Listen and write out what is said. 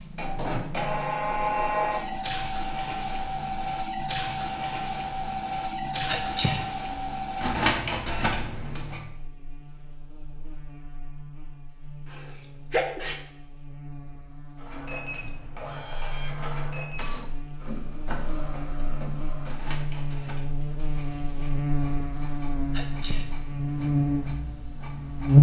(no speech)